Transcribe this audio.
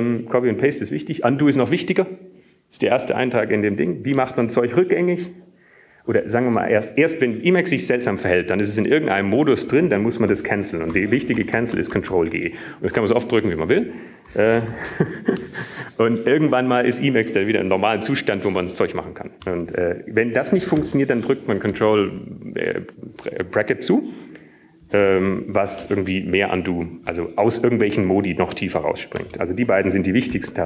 Copy und Paste ist wichtig. Undo ist noch wichtiger. Das ist der erste Eintrag in dem Ding. Wie macht man Zeug rückgängig? Oder sagen wir mal, erst wenn Emacs sich seltsam verhält, dann ist es in irgendeinem Modus drin, dann muss man das canceln. Und die wichtige Cancel ist Ctrl-G. Und das kann man so oft drücken, wie man will. Und irgendwann mal ist Emacs dann wieder im normalen Zustand, wo man das Zeug machen kann. Und wenn das nicht funktioniert, dann drückt man Ctrl-Bracket zu, was irgendwie mehr Undo, also aus irgendwelchen Modi noch tiefer rausspringt. Also die beiden sind die wichtigsten